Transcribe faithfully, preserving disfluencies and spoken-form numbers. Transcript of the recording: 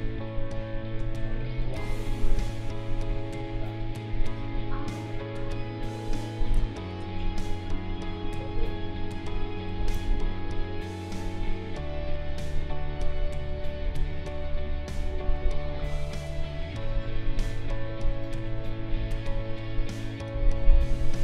(no speech)